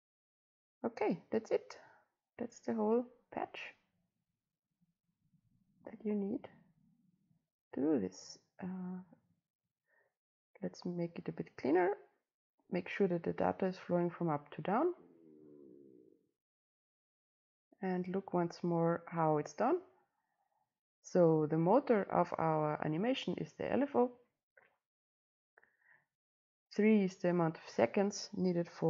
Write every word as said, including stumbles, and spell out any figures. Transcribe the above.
Okay, that's it. That's the whole patch that you need to do this. Uh, let's make it a bit cleaner. Make sure that the data is flowing from up to down. And look once more how it's done. So the motor of our animation is the L F O. Three is the amount of seconds needed for